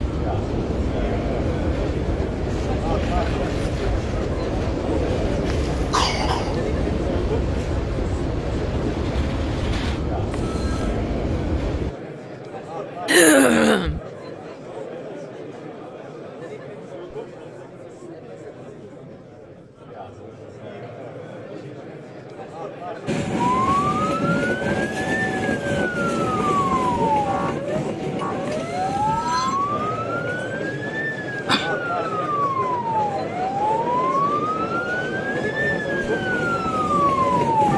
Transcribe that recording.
(no speech)